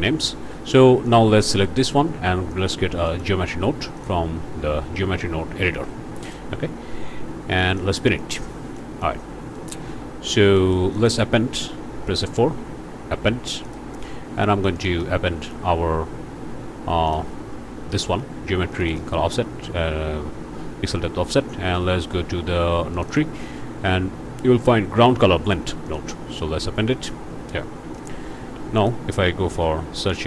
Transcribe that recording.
names. So now let's select this one and let's get a geometry node from the geometry node editor. Okay, and let's pin it. Alright, so let's append, press F4, append, and I'm going to append our this one, geometry color offset, pixel depth offset, and let's go to the node tree and you will find ground color blend node. So let's append it. Yeah. Now if I go for search